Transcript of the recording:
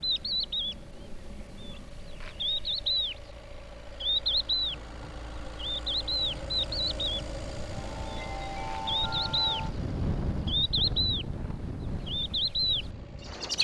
(no speech)